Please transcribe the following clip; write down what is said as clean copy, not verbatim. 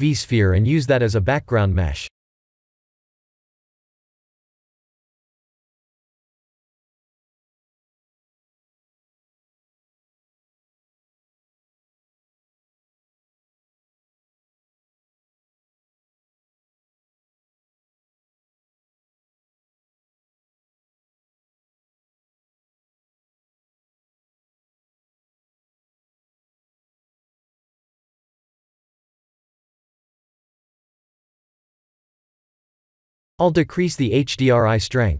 vSphere and use that as a background mesh. I'll decrease the HDRI strength.